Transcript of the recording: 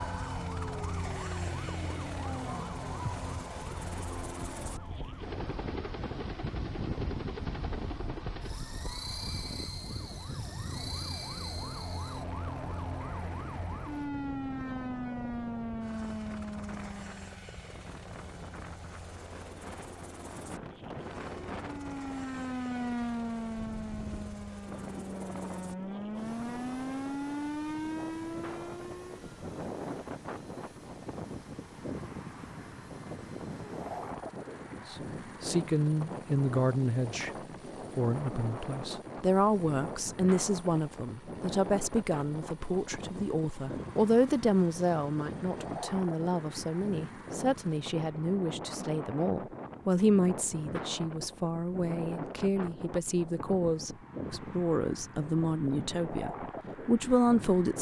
Seeking in the garden hedge for an open place. There are works, and this is one of them, that are best begun with a portrait of the author. Although the demoiselle might not return the love of so many, certainly she had no wish to slay them all. While he might see that she was far away, and clearly he perceived the cause, explorers of the modern utopia, which will unfold itself